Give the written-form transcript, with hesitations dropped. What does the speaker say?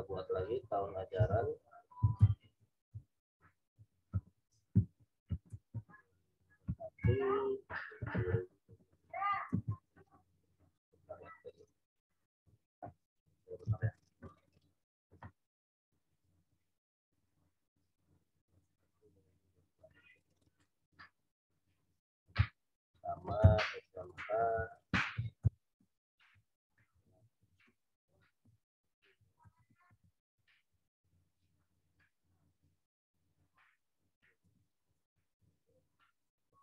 buat lagi tahun ajaran. Sama SMK